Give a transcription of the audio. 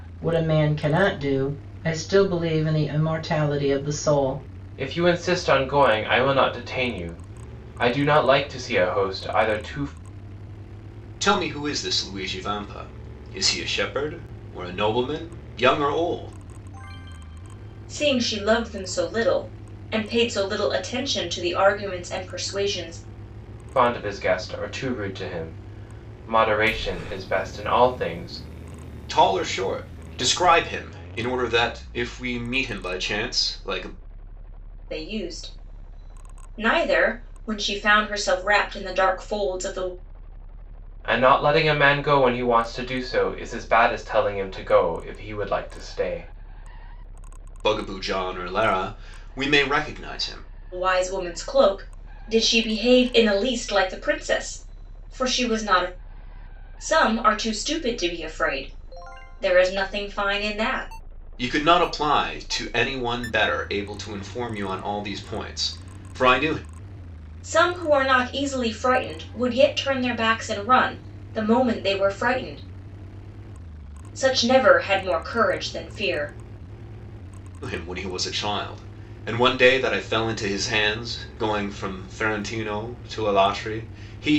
what a man cannot do, I still believe in the immortality of the soul. If you insist on going, I will not detain you. I do not like to see a host either too... Tell me, who is this Luigi Vampa? Is he a shepherd, or a nobleman, young or old? Seeing she loved them so little, and paid so little attention to the arguments and persuasions fond of his guest, or too rude to him. Moderation is best in all things. Tall or short? Describe him, in order that, if we meet him by chance, like... They used. Neither, when she found herself wrapped in the dark folds of the... And not letting a man go when he wants to do so is as bad as telling him to go if he would like to stay. Bugaboo John or Lara, we may recognize him. Wise woman's cloak. Did she behave in the least like the princess? For she was not Some are too stupid to be afraid. There is nothing fine in that. You could not apply to anyone better able to inform you on all these points, for I knew him. Some who are not easily frightened would yet turn their backs and run the moment they were frightened. Such never had more courage than fear. I knew him when he was a child, and one day that I fell into his hands, going from Ferentino to Alatri, he